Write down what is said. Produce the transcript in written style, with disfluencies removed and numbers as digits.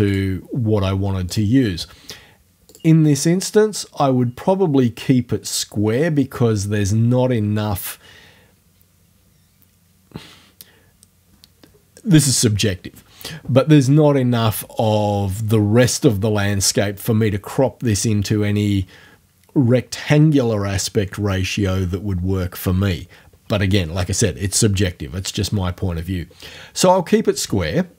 to what I wanted to use. In this instance, I would probably keep it square because there's not enough. This is subjective, but there's not enough of the rest of the landscape for me to crop this into any rectangular aspect ratio that would work for me. But again, like I said, it's subjective. It's just my point of view. So I'll keep it square.